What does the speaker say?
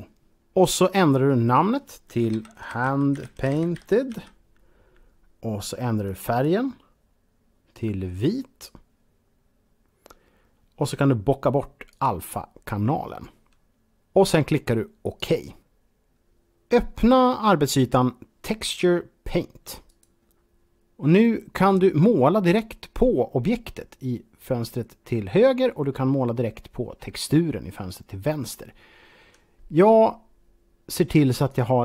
Och så ändrar du namnet till Handpainted. Och så ändrar du färgen till vit. Och så kan du bocka bort alfa-kanalen. Och sen klickar du OK. Öppna arbetsytan Texture Paint. Och nu kan du måla direkt på objektet i fönstret till höger och du kan måla direkt på texturen i fönstret till vänster. Jag ser till så att jag har